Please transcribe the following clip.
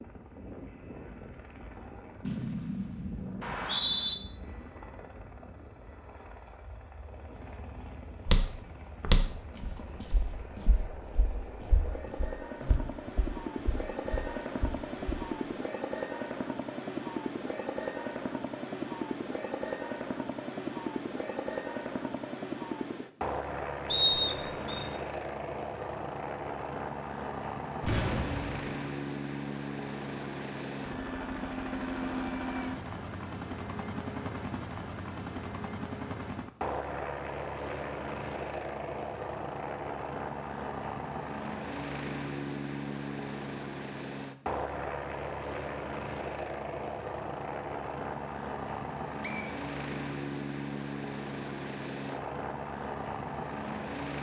(no speech)